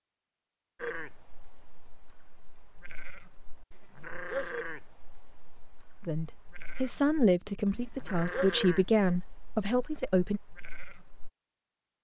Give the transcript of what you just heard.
His son lived to complete the task which he began, of helping to open